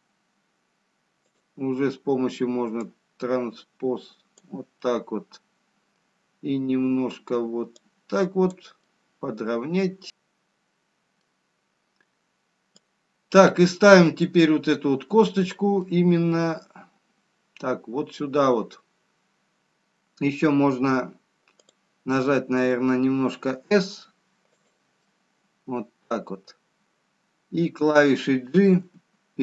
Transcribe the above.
Уже с помощью можно транспоз вот так вот и немножко вот так вот подровнять. Так, и ставим теперь вот эту вот косточку именно так вот сюда вот. Еще можно нажать, наверное, немножко S. Вот так вот. И клавишей G